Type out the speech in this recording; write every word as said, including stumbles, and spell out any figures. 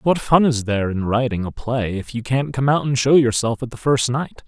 What fun is there in writing a play if you can't come out and show yourself at the first night?